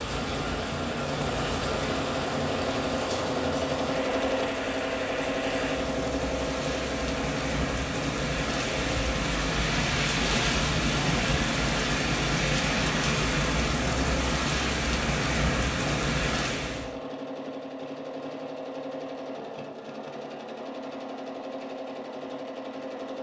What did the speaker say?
(no speech)